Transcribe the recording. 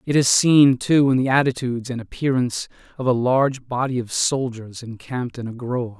It is seen, too, in the attitudes and appearance of a large body of soldiers encamped in a grove.